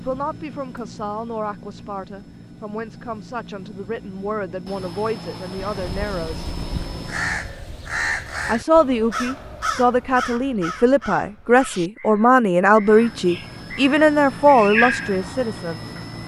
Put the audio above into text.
'Twill not be from Casal nor Aquasparta, from whence comes such unto the written word that one avoids it and the other narrows. I saw the Uki, saw the Catilini, Philippi, Greci, Ormani, and Alberici, even in their fall illustrious citizens.